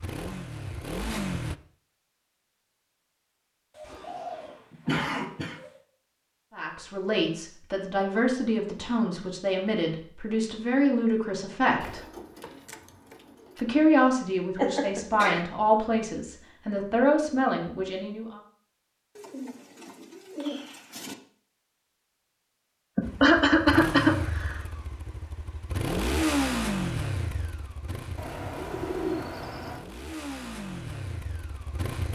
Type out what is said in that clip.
Fax relates that the diversity of the tones which they emitted produced a very ludicrous effect. The curiosity with which they spy into all places, and the thorough smelling which any new